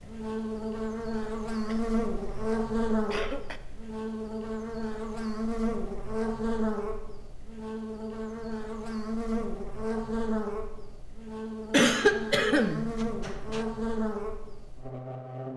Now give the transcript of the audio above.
(no speech)